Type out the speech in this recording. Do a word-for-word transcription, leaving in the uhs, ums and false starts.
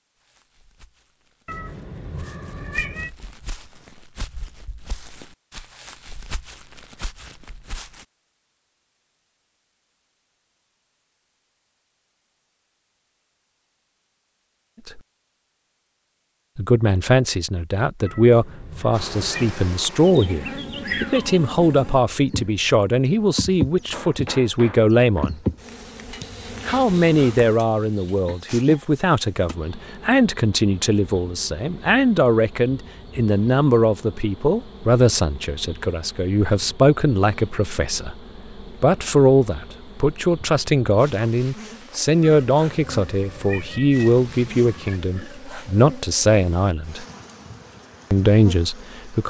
The good man fancies, no doubt, that we are fast asleep in the straw here. But let him hold up our feet to be shod, and he will see which foot it is we go lame on. How many there are in the world who live without a government, and continue to live all the same, and are reckoned in the number of the people? Brother Sancho, said Carrasco, you have spoken like a professor. But for all that, put your trust in God and in Señor Don Quixote, for he will give you a kingdom, not to say an island. In dangers, who